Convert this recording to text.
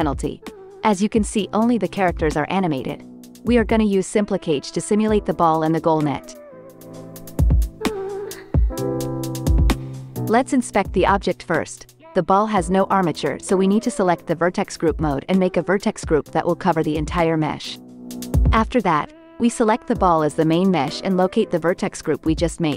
penalty. As you can see, only the characters are animated. We are gonna use Simplicage to simulate the ball and the goal net. Let's inspect the object first. The ball has no armature, so we need to select the vertex group mode and make a vertex group that will cover the entire mesh. After that, we select the ball as the main mesh and locate the vertex group we just made.